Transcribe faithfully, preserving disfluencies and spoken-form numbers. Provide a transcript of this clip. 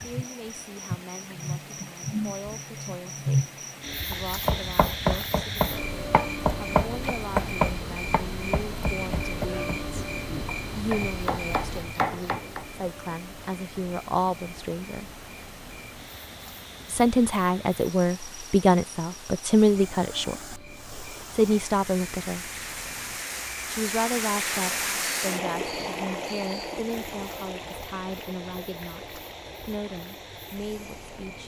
Here you may see how men have multiplied, toil for toil's sake, have lost it around birth to the sea, have worn their lives away imagining new forms of weeds. You know you're no less strange than me, said Clem, as if you were all but a stranger. The sentence had, as it were, begun itself, but timidly cut it short. Sydney stopped and looked at her. She was rather wrapped up than dressed, and her hair, thin and pale colored, was tied in a ragged knot. Snowdon, made what speed